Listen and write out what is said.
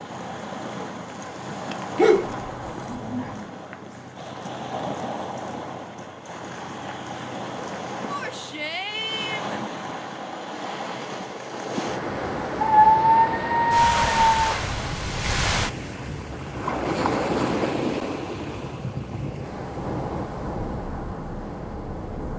(no speech)